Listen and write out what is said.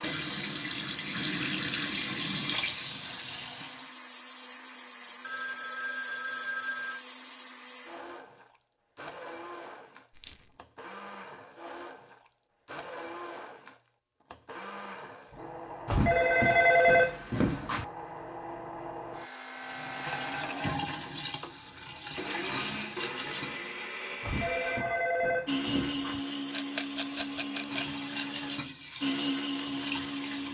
(no speech)